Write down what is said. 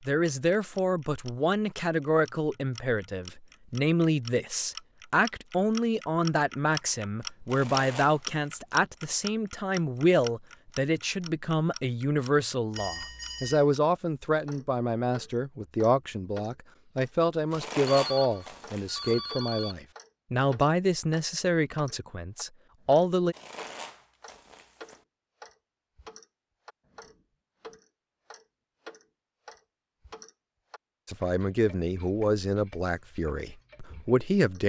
There is therefore but one categorical imperative, namely this: act only on that maxim whereby thou canst at the same time will that it should become a universal law. As I was often threatened by my master with the auction block, I felt I must give up all and escape for my life. Now by this necessary consequence, all the McGivney, who was in a black fury. Would he have dared